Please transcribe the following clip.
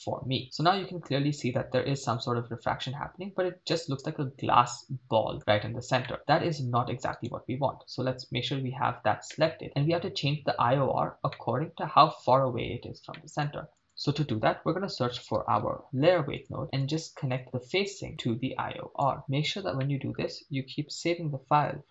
for me. So now you can clearly see that there is some sort of refraction happening, but it just looks like a glass ball right in the center. That is not exactly what we want. So let's make sure we have that selected, and we have to change the IOR according to how far away it is from the center. So to do that, we're going to search for our layer weight node and just connect the facing to the IOR. Make sure that when you do this, you keep saving the file